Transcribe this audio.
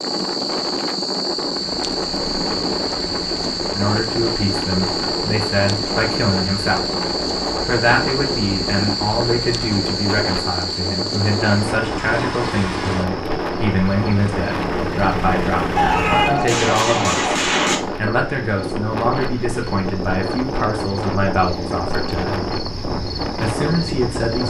In order to appease them, they said, by killing himself. For that it would be then all they could do to be reconciled to him who had done such tragical things to them, even when he was dead, drop by drop. Let them take it all at once, and let their ghosts no longer be disappointed by a few parcels of my bowels offered to them. As soon as he had said these